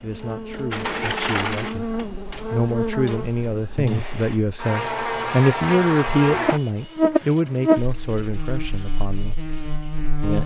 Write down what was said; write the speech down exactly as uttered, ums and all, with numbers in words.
It is not true that she would like it, no more true than any other things that you have said, and if you were to repeat it some night, it would make no sort of impression upon me.